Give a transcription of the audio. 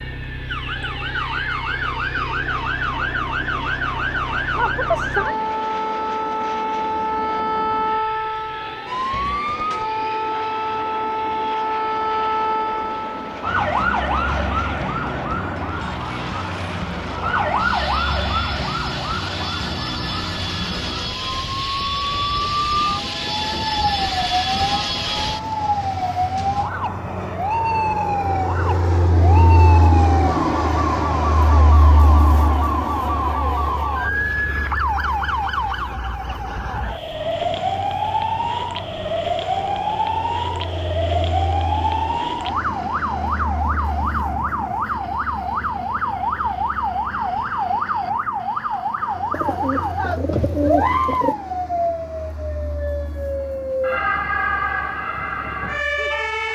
(no speech)